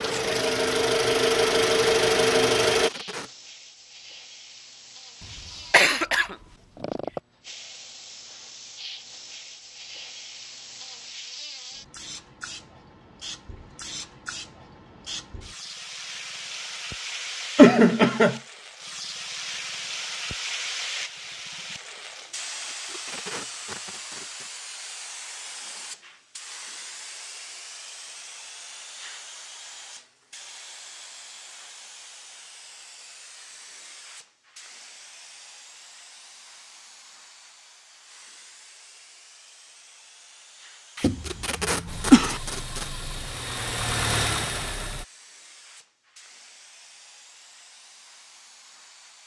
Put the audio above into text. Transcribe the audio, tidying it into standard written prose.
(no speech)